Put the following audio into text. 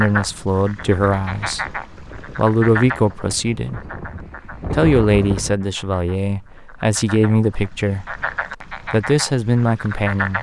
Happiness flowed to her eyes, while Ludovico proceeded. "Tell your lady," said the Chevalier, as he gave me the picture, "that this has been my companion